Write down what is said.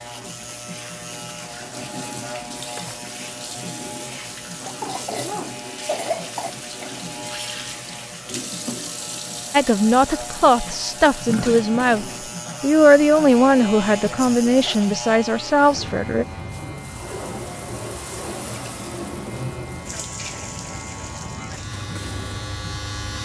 Bag of knotted cloth stuffed into his mouth. You are the only one who had the combination besides ourselves, Frederick.